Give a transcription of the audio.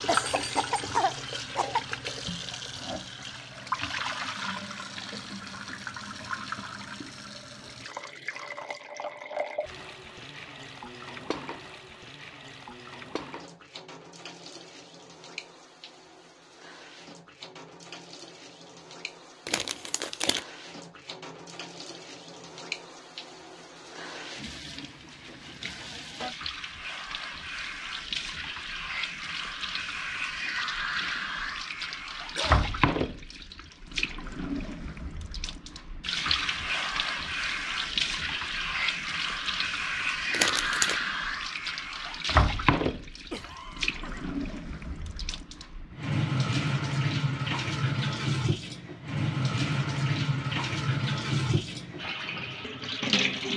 (no speech)